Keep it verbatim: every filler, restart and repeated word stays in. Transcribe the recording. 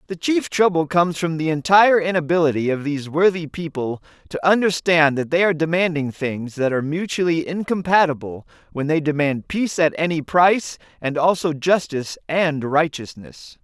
The chief trouble comes from the entire inability of these worthy people to understand that they are demanding things that are mutually incompatible when they demand peace at any price and also justice and righteousness.